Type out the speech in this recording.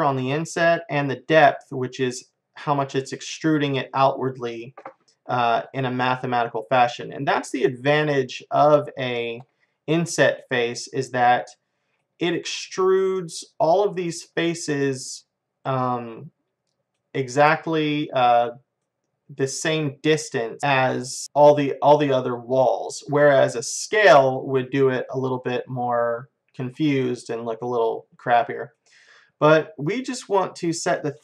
on the inset and the depth, which is how much it's extruding it outwardly in a mathematical fashion. And that's the advantage of a inset face, is that it extrudes all of these faces exactly the same distance as all the other walls, whereas a scale would do it a little bit more confused and look a little crappier. But we just want to set the